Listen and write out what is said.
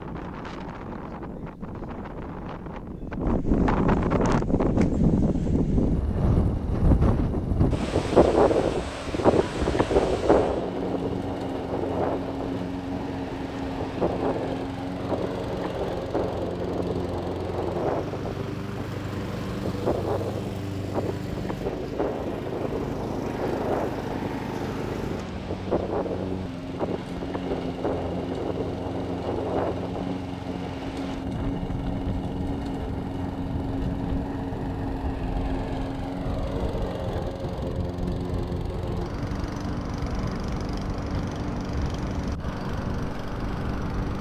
(no speech)